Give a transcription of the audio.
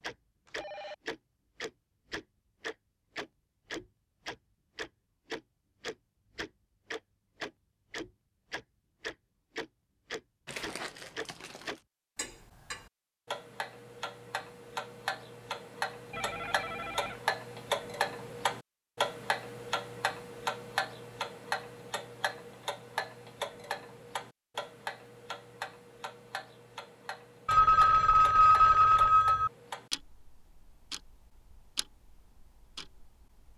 (no speech)